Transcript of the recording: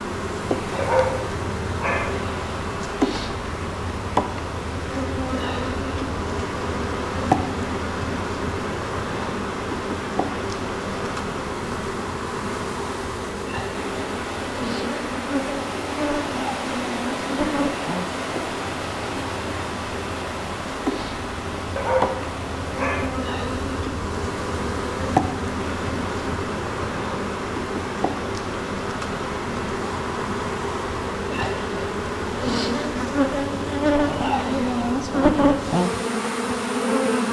(no speech)